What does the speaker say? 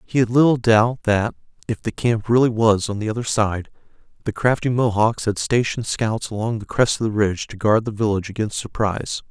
He had little doubt that, if the camp really was on the other side, the crafty Mohawks had stationed scouts along the crest of the ridge to guard the village against surprise.